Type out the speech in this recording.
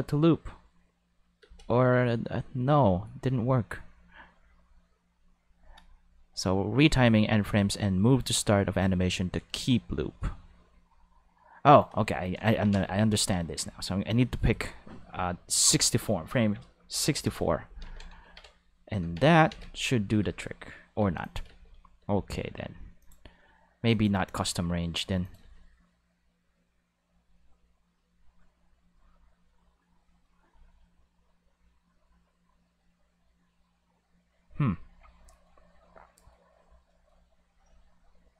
to loop. Or no, didn't work. So retiming end frames and move to start of animation to keep loop. Oh, okay, I understand this now. So I need to pick 64 frame 64, and that should do the trick, or not. Okay then, maybe not custom range then.